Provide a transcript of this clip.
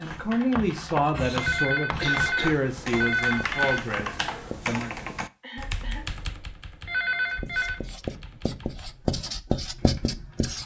And Cornelie saw that a sort of conspiracy was in progress.